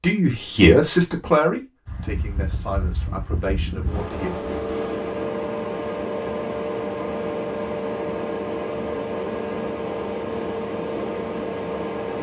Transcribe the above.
Do you hear, Sister Clary? Taking their silence for approbation of what he had...